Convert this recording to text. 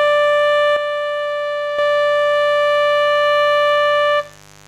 (no speech)